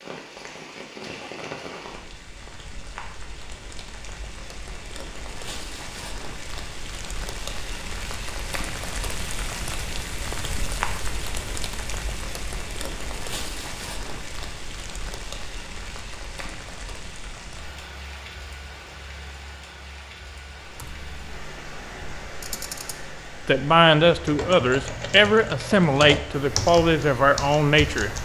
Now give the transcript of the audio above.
That bind us to others ever assimilate to the qualities of our own nature.